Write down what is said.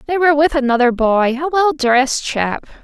They were with another boy, a well-dressed chap.